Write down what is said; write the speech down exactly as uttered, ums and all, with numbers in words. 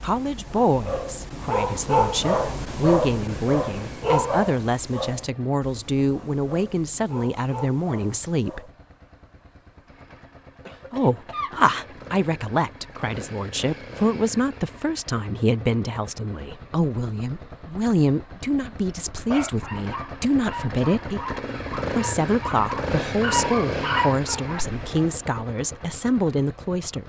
"College boys!" cried his lordship, winking and blinking, as other less majestic mortals do when awakened suddenly out of their morning sleep. "Oh, ah, I recollect!" cried his lordship, for it was not the first time he had been to Helstonleigh. "Oh, William, William, do not be displeased with me. Do not forbid it. it... By seven o'clock the whole school, choristers and king's scholars, assembled in the cloister,